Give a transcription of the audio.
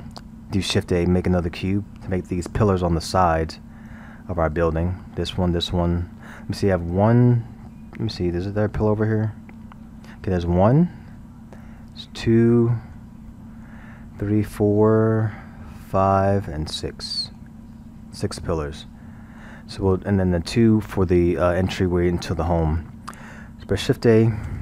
do Shift A, make another cube to make these pillars on the sides of our building. This one. Let me see, I have one. Let me see, is there a pillar over here? Okay, there's 1, there's 2, 3, 4, 5, and 6. 6 pillars. So and then the 2 for the entryway into the home. So press Shift A,